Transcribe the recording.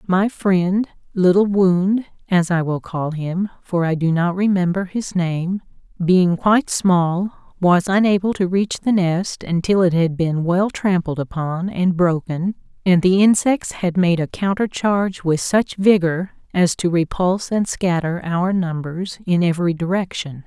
My friend, Little Wound, as I will call him, for I do not remember his name, being quite small, was unable to reach the nest until it had been well trampled upon and broken, and the insects had made a countercharge with such vigor as to repulse and scatter our numbers in every direction.